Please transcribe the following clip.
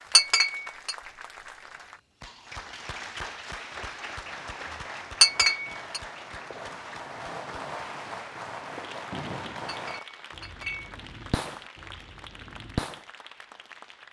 (no speech)